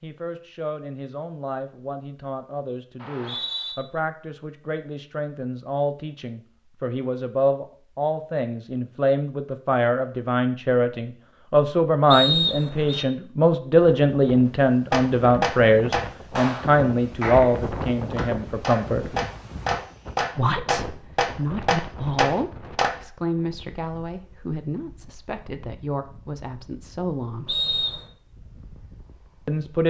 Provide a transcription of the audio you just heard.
he first showed in his own life what he taught others to do, a practice which greatly strengthens all teaching, for he was above all things inflamed with the fire of divine charity, of sober mind and patient, most diligently intent on devout prayers, and kindly to all that came to him for comfort. "What? Not at all?" exclaimed Mr. Galloway, who had not suspected that York was absent so long. Put